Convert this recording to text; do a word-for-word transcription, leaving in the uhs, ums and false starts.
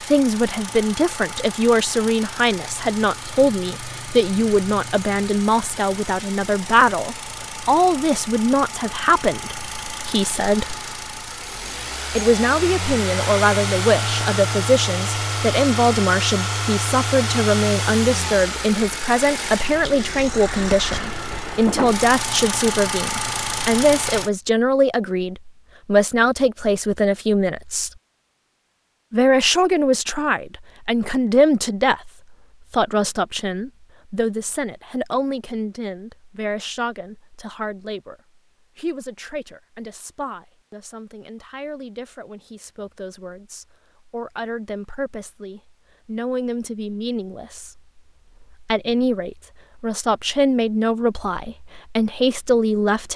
Things would have been different if your Serene Highness had not told me that you would not abandon Moscow without another battle. All this would not have happened, he said. It was now the opinion, or rather the wish, of the physicians that M. Valdemar should be suffered to remain undisturbed in his present, apparently tranquil condition, until death should supervene, and this, it was generally agreed, must now take place within a few minutes. Vereshchagin was tried and condemned to death, thought Rostopchín, though the Senate had only condemned Vereshchagin to hard labor. He was a traitor and a spy. Of something entirely different when he spoke those words, or uttered them purposely, knowing them to be meaningless. At any rate, Rostopchín made no reply, and hastily left